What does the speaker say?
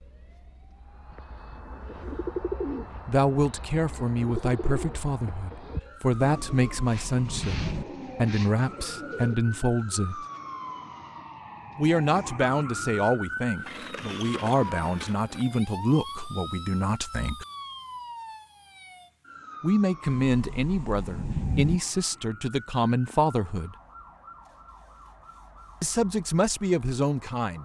Thou wilt care for me with thy perfect fatherhood, for that makes my sonship, and enwraps and enfolds it. We are not bound to say all we think, but we are bound not even to look what we do not think. We may commend any brother, any sister to the common fatherhood. His subjects must be of his own kind,